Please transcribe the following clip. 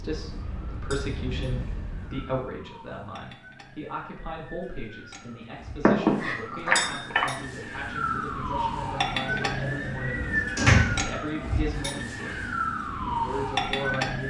Just the persecution, the outrage of that line. He occupied whole pages in the exposition of the fatal consequences attaching to the possession of that line and every dismal mistake. Words of 400